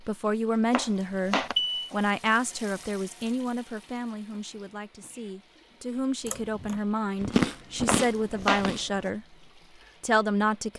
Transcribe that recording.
before you were mentioned to her, when I asked her if there was anyone of her family whom she would like to see, to whom she could open her mind, she said with a violent shudder, "Tell them not to come."